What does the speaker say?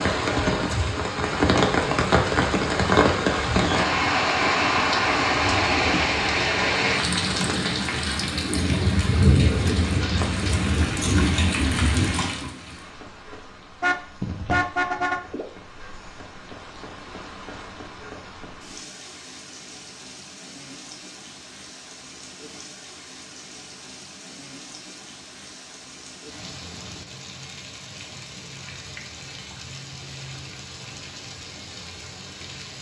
(no speech)